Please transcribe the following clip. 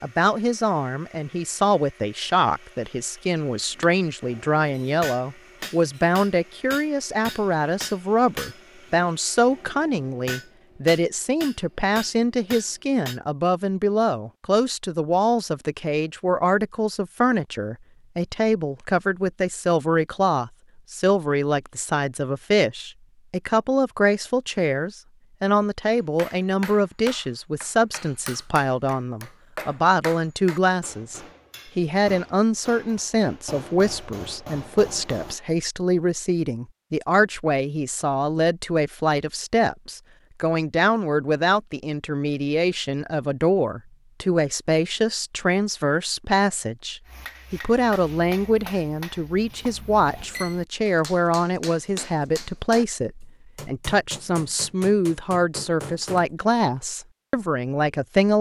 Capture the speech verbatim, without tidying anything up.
about his arm, and he saw with a shock that his skin was strangely dry and yellow, was bound a curious apparatus of rubber, bound so cunningly that it seemed to pass into his skin above and below. Close to the walls of the cage were articles of furniture, a table covered with a silvery cloth, silvery like the sides of a fish, a couple of graceful chairs, and on the table a number of dishes with substances piled on them, a bottle and two glasses. He had an uncertain sense of whispers and footsteps hastily receding. The archway, he saw, led to a flight of steps, going downward without the intermediation of a door, to a spacious transverse passage. He put out a languid hand to reach his watch from the chair whereon it was his habit to place it, and touched some smooth, hard surface like glass, quivering like a thing alive.